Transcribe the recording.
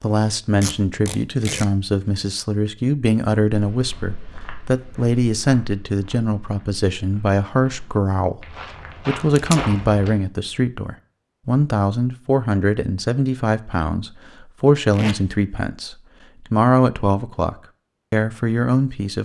The last mentioned tribute to the charms of Mrs. Sliderskew being uttered in a whisper, that lady assented to the general proposition by a harsh growl, which was accompanied by a ring at the street door. 1,475 pounds, 4 shillings and 3 pence. Tomorrow at 12 o'clock. Care for your own peace of